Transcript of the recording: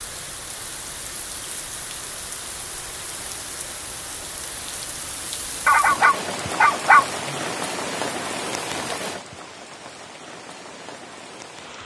(no speech)